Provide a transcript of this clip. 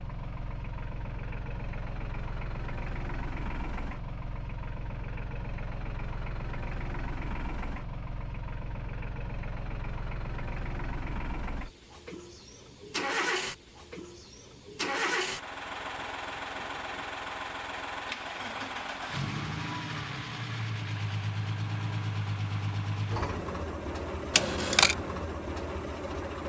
(no speech)